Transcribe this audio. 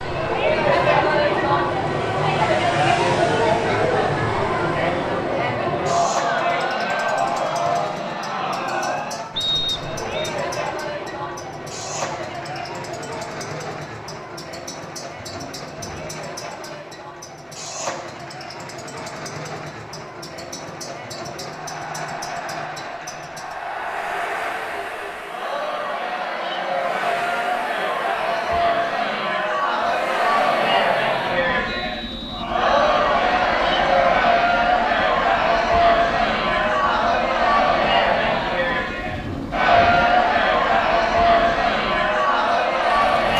(no speech)